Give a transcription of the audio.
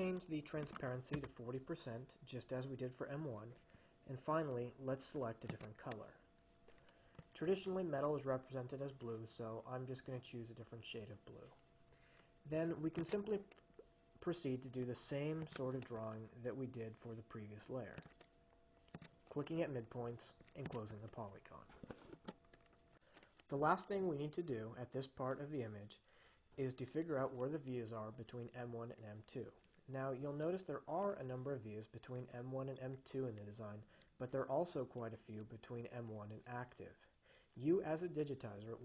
Change the transparency to 40%, just as we did for M1, and finally, let's select a different color. Traditionally, metal is represented as blue, so I'm just going to choose a different shade of blue. Then we can simply proceed to do the same sort of drawing that we did for the previous layer, clicking at midpoints and closing the polygon. The last thing we need to do at this part of the image is to figure out where the views are between M1 and M2. Now you'll notice there are a number of views between M1 and M2 in the design, but there are also quite a few between M1 and active. You as a digitizer